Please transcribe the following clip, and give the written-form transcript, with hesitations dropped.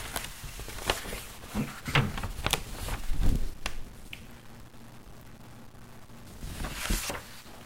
(no speech)